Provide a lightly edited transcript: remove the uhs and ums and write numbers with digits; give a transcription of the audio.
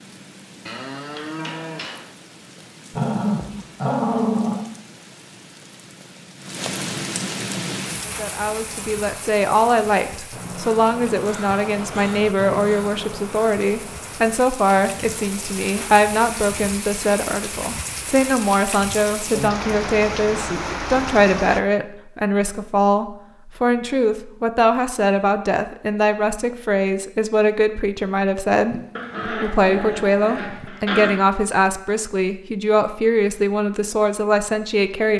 That I was to be, let's say, all I liked, so long as it was not against my neighbor or your worship's authority. And so far, it seems to me, I have not broken the said article. Say no more, Sancho, said Don Quixote at this. Don't try to better it, and risk a fall. For in truth, what thou hast said about death in thy rustic phrase is what a good preacher might have said, replied Corchuelo. And getting off his ass briskly, he drew out furiously one of the swords the licentiate carried